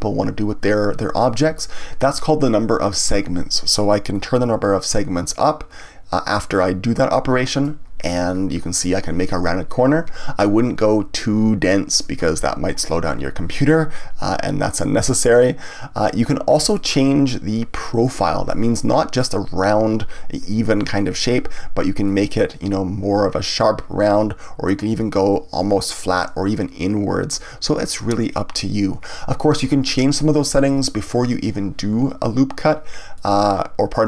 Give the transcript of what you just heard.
people want to do with their objects. That's called the number of segments. So I can turn the number of segments up after I do that operation, and you can see I can make a rounded corner. I wouldn't go too dense because that might slow down your computer, and that's unnecessary. You can also change the profile. That means not just a round, even kind of shape, but you can make it, more of a sharp round, or you can even go almost flat or even inwards. So it's really up to you. Of course, you can change some of those settings before you even do a loop cut,